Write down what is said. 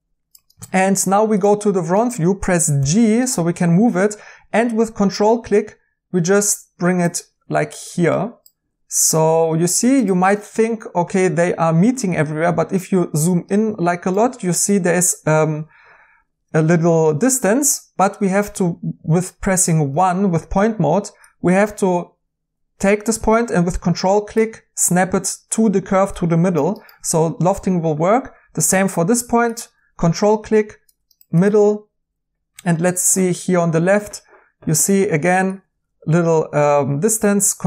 And now we go to the front view, press G so we can move it. And with control click, we just bring it like here. So you see, you might think, okay, they are meeting everywhere. But if you zoom in like a lot, you see there's a little distance. But we have to, with pressing 1 with point mode, we have to take this point and with control click, snap it to the curve to the middle. So lofting will work. The same for this point. Control click, middle, and let's see here on the left, you see again, little distance,